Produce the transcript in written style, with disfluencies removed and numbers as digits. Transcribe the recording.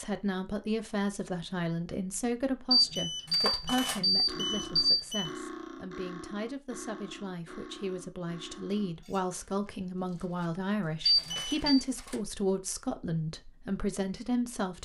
had now put the affairs of that island in so good a posture that Perkin met with little success, and being tired of the savage life which he was obliged to lead while skulking among the wild Irish, he bent his course towards Scotland, and presented himself